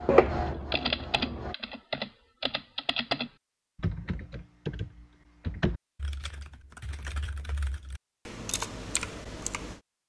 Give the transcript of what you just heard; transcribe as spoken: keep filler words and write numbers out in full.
(no speech)